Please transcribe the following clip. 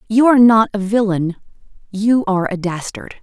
You are not a villain. You are a dastard.